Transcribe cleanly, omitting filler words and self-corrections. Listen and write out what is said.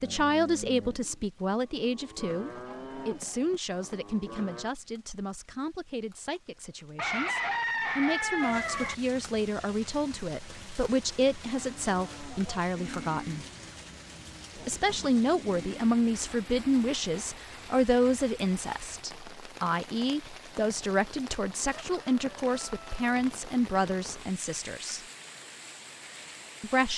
The child is able to speak well at the age of 2. It soon shows that it can become adjusted to the most complicated psychic situations and makes remarks which years later are retold to it, but which it has itself entirely forgotten. Especially noteworthy among these forbidden wishes are those of incest, i.e., those directed towards sexual intercourse with parents and brothers and sisters. Bresch